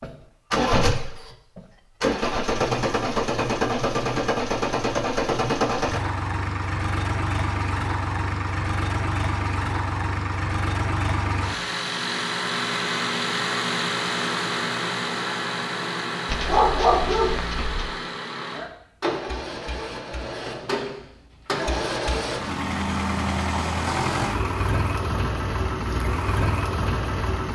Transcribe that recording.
(no speech)